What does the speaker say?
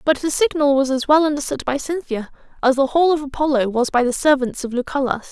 But the signal was as well understood by Cynthia as the hall of Apollo was by the servants of Lucullus.